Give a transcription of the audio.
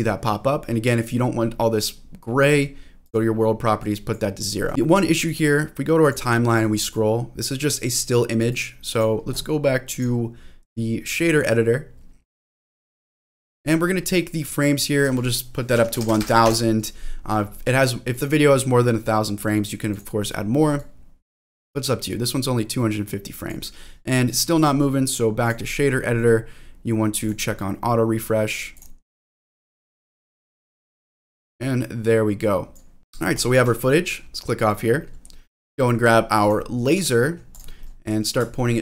that pop up. And again, if you don't want all this gray, go to your world properties, put that to 0. One issue here, if we go to our timeline and we scroll, this is just a still image. So let's go back to the shader editor. And we're going to take the frames here and we'll just put that up to 1000. If the video has more than 1000 frames, you can of course add more. But it's up to you. This one's only 250 frames and it's still not moving. So back to shader editor, you want to check on auto refresh. And there we go. All right, so we have our footage. Let's click off here. Go and grab our laser and start pointing it